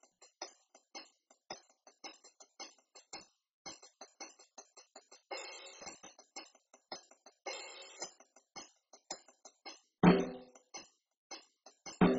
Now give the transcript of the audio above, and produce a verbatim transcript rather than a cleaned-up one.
(no speech)